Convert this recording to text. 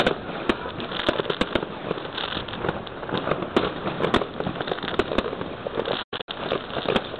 (no speech)